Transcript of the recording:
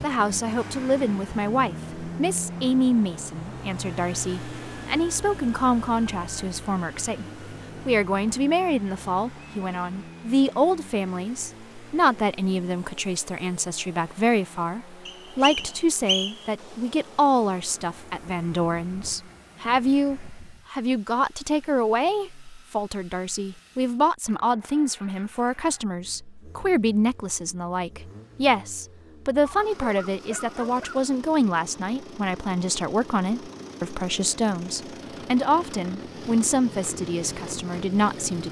The house I hope to live in with my wife, Miss Amy Mason, answered Darcy, and he spoke in calm contrast to his former excitement. We are going to be married in the fall, he went on. The old families, not that any of them could trace their ancestry back very far, liked to say that we get all our stuff at Van Doren's. Have you got to take her away? Faltered Darcy. We've bought some odd things from him for our customers. Queer bead necklaces and the like. Yes, but the funny part of it is that the watch wasn't going last night when I planned to start work on it, of precious stones. And often, when some fastidious customer did not seem to